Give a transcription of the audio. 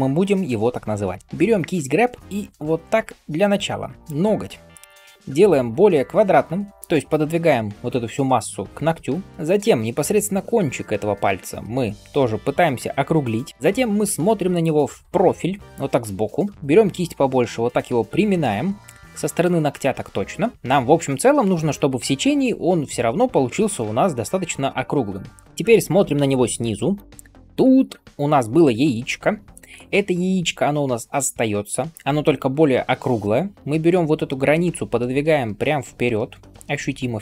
Мы будем его так называть. Берем кисть Grab и вот так для начала ноготь делаем более квадратным, то есть пододвигаем вот эту всю массу к ногтю. Затем непосредственно кончик этого пальца мы тоже пытаемся округлить. Затем мы смотрим на него в профиль, вот так сбоку. Берем кисть побольше, вот так его приминаем. Со стороны ногтя так точно. Нам в общем целом нужно, чтобы в сечении он все равно получился у нас достаточно округлым. Теперь смотрим на него снизу. Тут у нас было яичко. Это яичко, оно у нас остается, оно только более округлое. Мы берем вот эту границу, пододвигаем прям вперед, ощутимо